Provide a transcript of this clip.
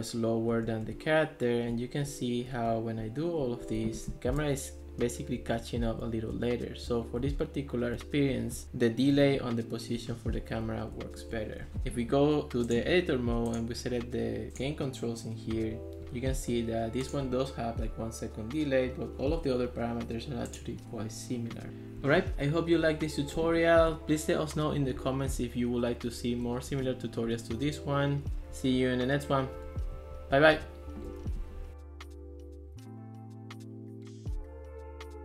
It's lower than the character, and you can see how when I do all of these, the camera is basically catching up a little later. So for this particular experience, the delay on the position for the camera works better. If we go to the editor mode and we select the gain controls in here, you can see that this one does have like 1 second delay, but all of the other parameters are actually quite similar. Alright, I hope you like this tutorial. Please let us know in the comments if you would like to see more similar tutorials to this one. See you in the next one. Bye bye.